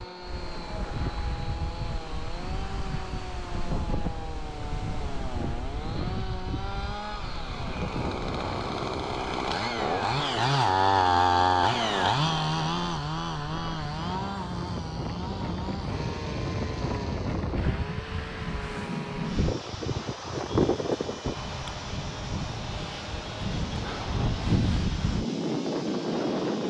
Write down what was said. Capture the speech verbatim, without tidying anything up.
(no speech)